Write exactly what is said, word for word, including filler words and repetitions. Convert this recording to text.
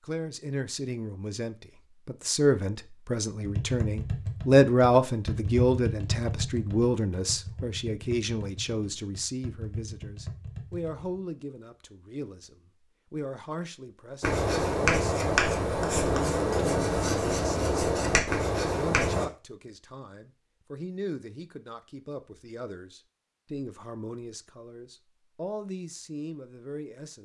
Claire's inner sitting room was empty, but the servant, presently returning, led Ralph into the gilded and tapestried wilderness where she occasionally chose to receive her visitors. "We are wholly given up to realism. We are harshly pressed to Chuck took his time, for he knew that he could not keep up with the others. Being of harmonious colors, all these seem of the very essence